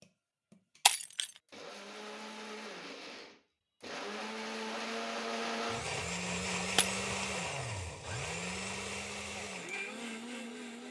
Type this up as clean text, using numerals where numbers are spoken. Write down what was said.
(no speech)